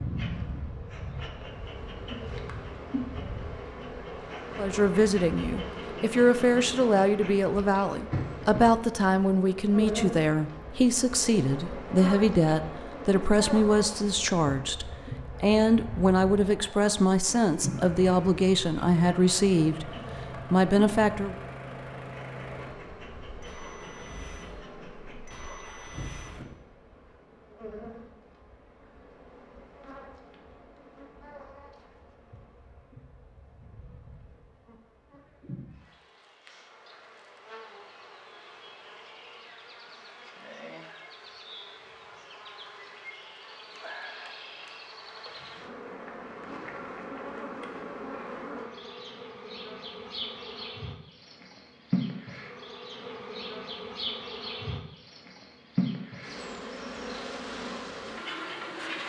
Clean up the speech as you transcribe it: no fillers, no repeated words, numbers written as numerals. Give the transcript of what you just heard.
Pleasure of visiting you. If your affairs should allow you to be at La Valley, about the time when we can meet you there. He succeeded. The heavy debt that oppressed me was discharged, and when I would have expressed my sense of the obligation I had received, my benefactor